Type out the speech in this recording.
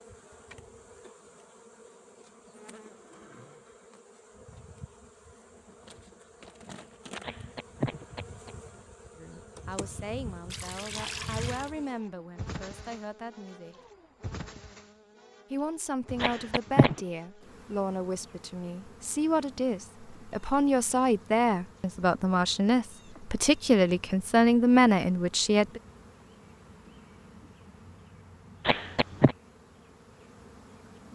I was saying, Mamselle, that I well remember when first I heard that music. You want something out of the bed, dear? Lorna whispered to me. See what it is. Upon your side there. It's about the Marchioness, particularly concerning the manner in which she had been.